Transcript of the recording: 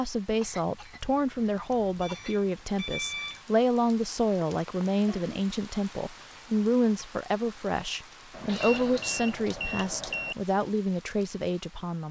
Blocks of basalt, torn from their hold by the fury of tempests, lay along the soil like remains of an ancient temple, in ruins forever fresh, and over which centuries passed without leaving a trace of age upon them.